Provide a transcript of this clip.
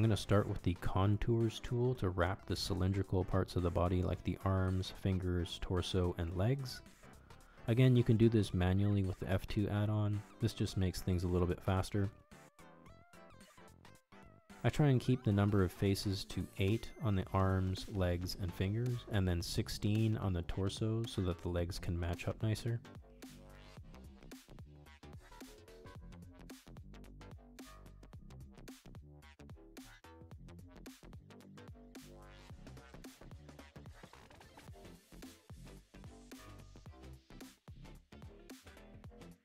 I'm going to start with the Contours tool to wrap the cylindrical parts of the body like the arms, fingers, torso, and legs. Again, you can do this manually with the F2 add-on. This just makes things a little bit faster. I try and keep the number of faces to 8 on the arms, legs, and fingers, and then 16 on the torso so that the legs can match up nicer.